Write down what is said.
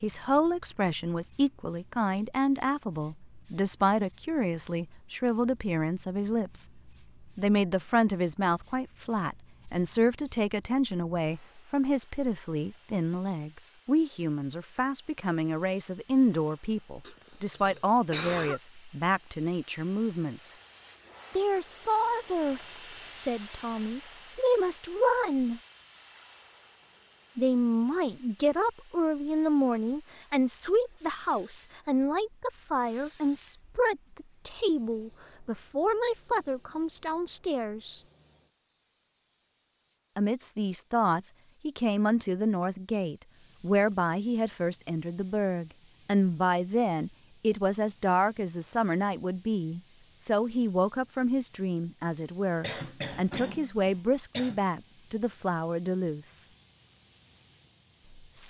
His whole expression was equally kind and affable, despite a curiously shriveled appearance of his lips. They made the front of his mouth quite flat, and served to take attention away from his pitifully thin legs. We humans are fast becoming a race of indoor people, despite all the various back-to-nature movements. "There's Father," said Tommy. "We must run." "They might get up early in the morning and sweep the house and light the fire and spread the table before my father comes downstairs." Amidst these thoughts he came unto the north gate, whereby he had first entered the Burg, and by then it was as dark as the summer night would be. So he woke up from his dream, as it were, and took his way briskly back to the Flower de Luce.